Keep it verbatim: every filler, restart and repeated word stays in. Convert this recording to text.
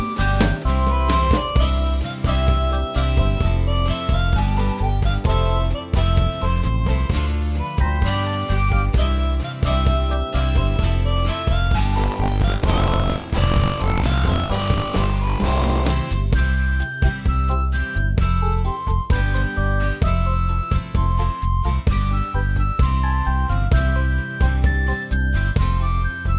(no speech)